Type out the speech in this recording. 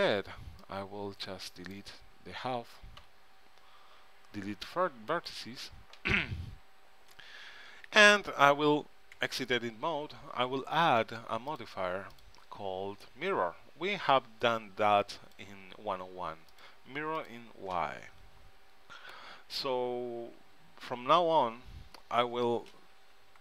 instead I will just delete the half, delete vertices, and I will exit edit mode. I will add a modifier called mirror. We have done that in 101, mirror in Y. So from now on I will